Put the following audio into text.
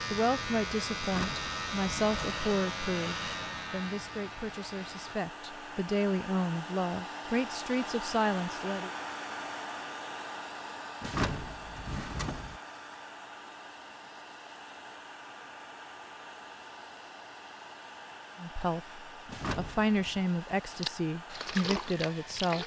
The wealth might disappoint, myself a poorer prove, than this great purchaser suspect, the daily own of love. Great streets of silence let it. Health, a finer shame of ecstasy, convicted of itself.